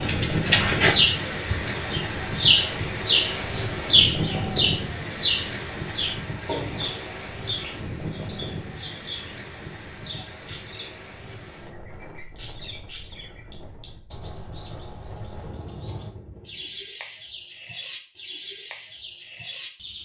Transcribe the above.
(no speech)